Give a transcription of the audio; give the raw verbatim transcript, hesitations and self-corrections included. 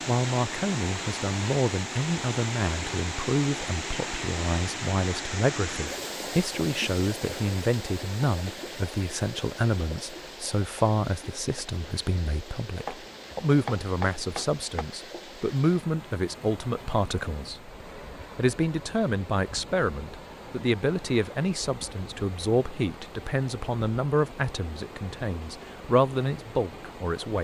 while Marconi has done more than any other man to improve and popularise wireless telegraphy, history shows that he invented none of the essential elements so far as the system has been made public. Not movement of a mass of substance, but movement of its ultimate particles. It has been determined by experiment that the ability of any substance to absorb heat depends upon the number of atoms it contains rather than its bulk or its weight.